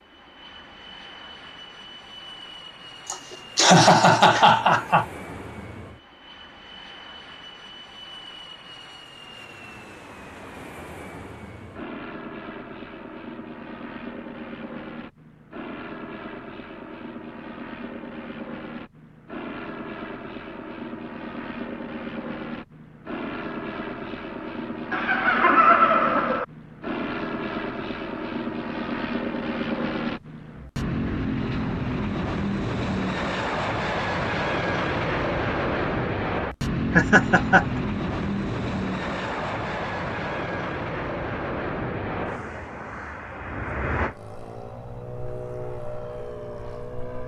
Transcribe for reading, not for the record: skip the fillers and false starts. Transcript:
(no speech)